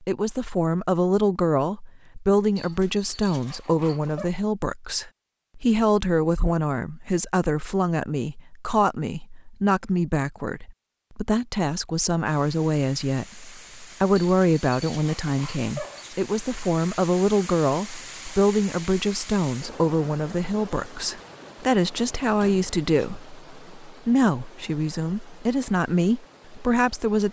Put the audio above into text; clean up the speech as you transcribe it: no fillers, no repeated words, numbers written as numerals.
It was the form of a little girl, building a bridge of stones over one of the hill brooks. He held her with one arm, his other flung at me, caught me, knocked me backward. But that task was some hours away as yet. I would worry about it when the time came. It was the form of a little girl, building a bridge of stones over one of the hill brooks. That is just how I used to do. No, she resumed, it is not me. Perhaps there was a